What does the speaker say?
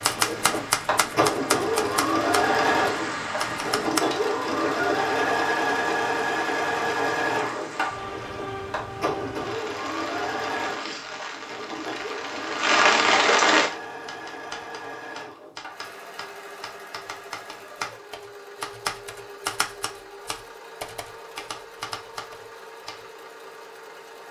(no speech)